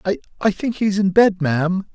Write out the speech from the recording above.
I think he's in bed, ma'am.